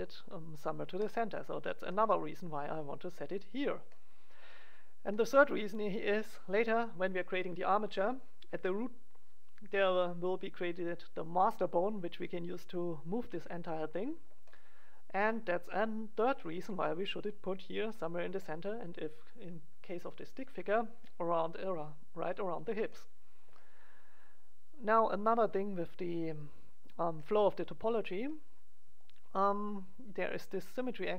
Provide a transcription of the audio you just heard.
it somewhere to the center. So that's another reason why I want to set it here. And the third reason is later when we are creating the armature, at the root there will be created the master bone, which we can use to move this entire thing. And that's a third reason why we should put here somewhere in the center, and if in case of the stick figure, around right around the hips. Now another thing with the flow of the topology, there is this symmetry